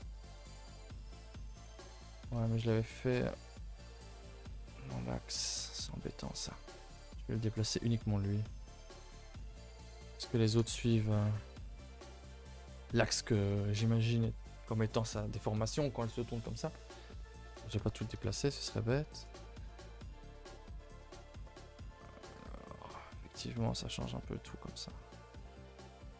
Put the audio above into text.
Ouais, mais je l'avais fait dans l'axe. C'est embêtant ça. Je vais le déplacer uniquement lui. Parce que les autres suivent l'axe que j'imagine comme étant sa déformation quand elle se tourne comme ça. J'ai pas tout déplacé, ce serait bête. Alors, effectivement, ça change un peu tout comme ça.